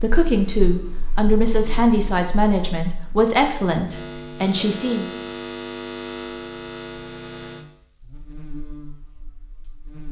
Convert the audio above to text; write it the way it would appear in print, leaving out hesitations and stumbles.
The cooking too, under Mrs. Handyside's management, was excellent, and she seemed